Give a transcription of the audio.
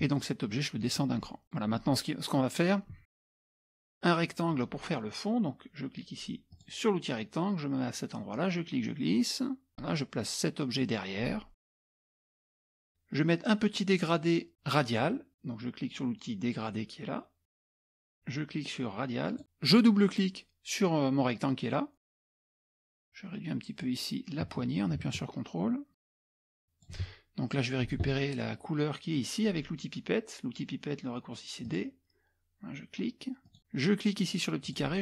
et donc cet objet je le descends d'un cran. Voilà, maintenant ce qu'on va faire, un rectangle pour faire le fond, donc je clique ici sur l'outil rectangle, je me mets à cet endroit-là, je clique, je glisse, voilà, je place cet objet derrière, je vais mettre un petit dégradé radial, donc je clique sur l'outil dégradé qui est là, je clique sur radial, je double-clique sur mon rectangle qui est là, je réduis un petit peu ici la poignée en appuyant sur CTRL, donc là je vais récupérer la couleur qui est ici avec l'outil pipette, le raccourci c'est D, je clique ici sur le petit carré,